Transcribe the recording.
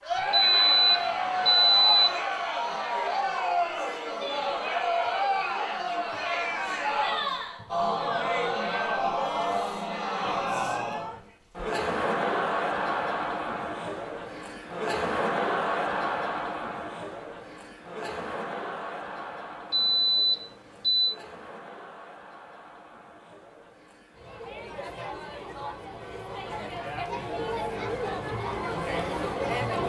(no speech)